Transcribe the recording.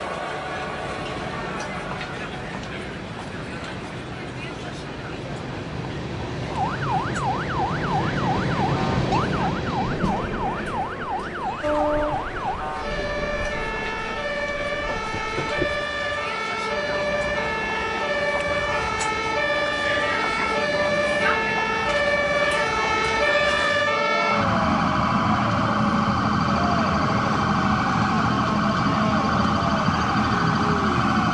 (no speech)